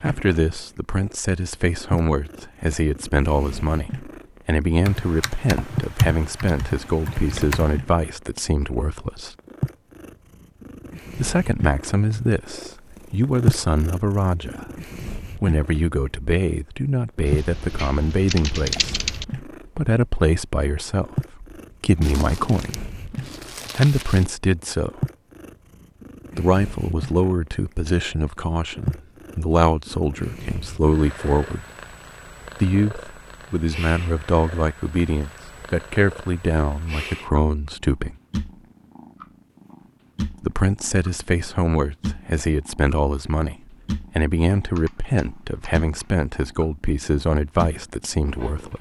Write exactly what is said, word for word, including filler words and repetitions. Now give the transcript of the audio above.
After this, the prince set his face homewards, as he had spent all his money, and he began to repent of having spent his gold pieces on advice that seemed worthless. The second maxim is this: you are the son of a Raja. Whenever you go to bathe, do not bathe at the common bathing place, but at a place by yourself. Give me my coin. And the prince did so. The rifle was lowered to a position of caution, and the loud soldier came slowly forward. The youth, with his manner of dog-like obedience, got carefully down like a crone stooping. The prince set his face homewards, as he had spent all his money, and he began to repent of having spent his gold pieces on advice that seemed worthless.